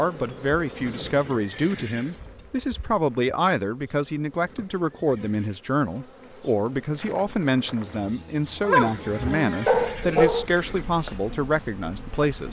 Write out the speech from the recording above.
but very few discoveries due to him, this is probably either because he neglected to record them in his journal, or because he often mentions them in so inaccurate a manner that it is scarcely possible to recognize the places.